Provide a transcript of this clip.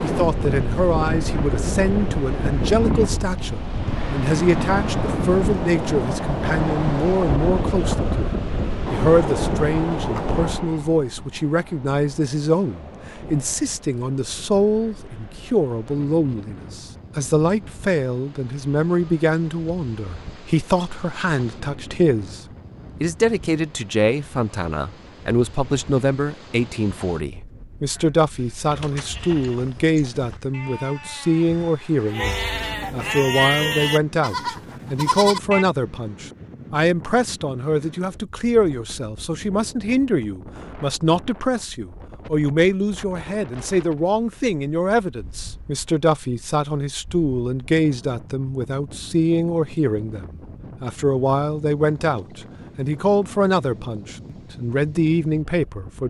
He thought that in her eyes he would ascend to an angelical stature, and as he attached the fervent nature of his companion more and more closely to him, he heard the strange impersonal voice which he recognized as his own, insisting on the soul's incurable loneliness. As the light failed and his memory began to wander, he thought her hand touched his. It is dedicated to J. Fontana and was published November 1840. Mr. Duffy sat on his stool and gazed at them without seeing or hearing them. After a while they went out, and he called for another punch. I impressed on her that you have to clear yourself, so she mustn't hinder you, must not depress you, or you may lose your head and say the wrong thing in your evidence. Mr. Duffy sat on his stool and gazed at them without seeing or hearing them. After a while they went out, and he called for another punch and read the evening paper for